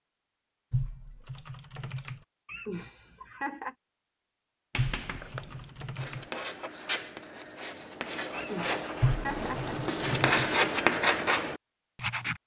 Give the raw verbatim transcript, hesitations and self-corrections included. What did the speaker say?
(no speech)